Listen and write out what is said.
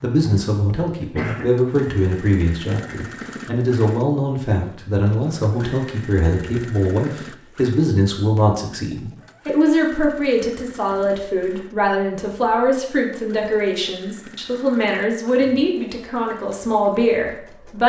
The business of hotel keeping we have referred to in the previous chapter, and it is a well-known fact that unless a hotel keeper has a capable wife, his business will not succeed. It was appropriated to solid food, rather than to flowers, fruits, and decorations, which little manners would indeed be to chronicle small beer. But